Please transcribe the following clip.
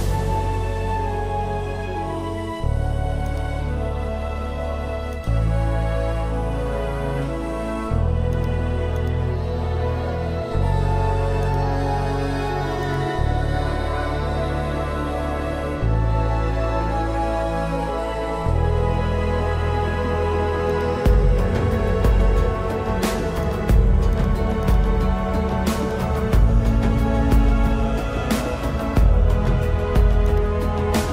(no speech)